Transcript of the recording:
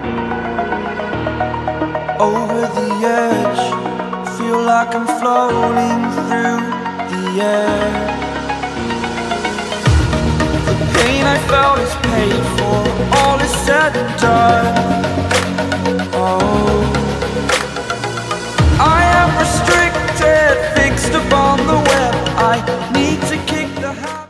Over the edge, feel like I'm floating through the air. The pain I felt is paid for, all is said and done. Oh, I am restricted, fixed upon the web. I need to kick the habit.